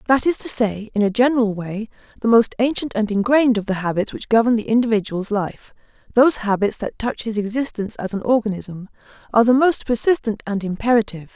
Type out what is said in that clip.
That is to say, in a general way, the most ancient and ingrained of the habits which govern the individual's life, those habits that touch his existence as an organism, are the most persistent and imperative.